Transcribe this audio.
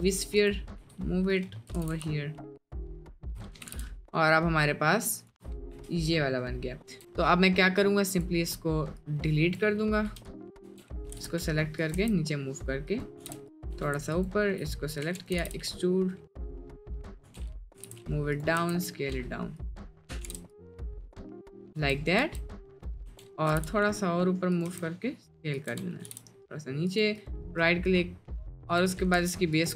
Vsphere, move it over here। और अब हमारे पास ये वाला बन गया। तो अब मैं क्या करूँगा, सिंपली इसको डिलीट कर दूँगा। इसको सेलेक्ट करके नीचे मूव करके थोड़ा सा ऊपर, इसको सेलेक्ट किया, extrude, move it down, scale it down like that. और थोड़ा सा और ऊपर मूव करके स्केल कर देना है, थोड़ा सा नीचे, राइट क्लिक, और उसके बाद इसकी बेस